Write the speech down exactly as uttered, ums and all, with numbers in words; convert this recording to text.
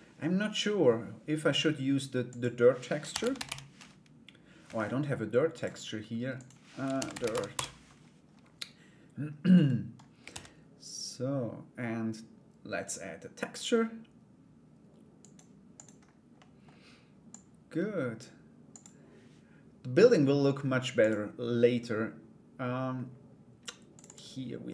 I'm not sure if I should use the, the dirt texture. Oh, I don't have a dirt texture here. Uh, dirt. So, and let's add a texture. Good. The building will look much better later. Um, here we